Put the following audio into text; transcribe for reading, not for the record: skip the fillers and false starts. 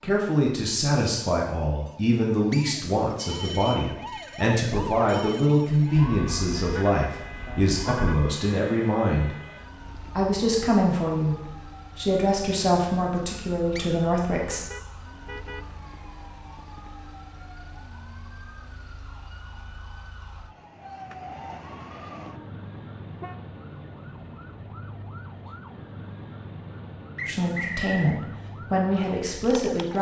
carefully to satisfy all, even the least wants of the body, and to provide the little conveniences of life, is uppermost in every mind. I was just coming for you. She addressed herself more particularly to the Northricks. Entertainment, when we had explicitly